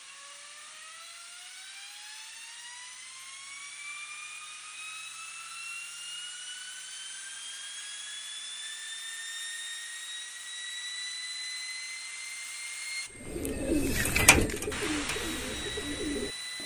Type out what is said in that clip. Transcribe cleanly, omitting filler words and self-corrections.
(no speech)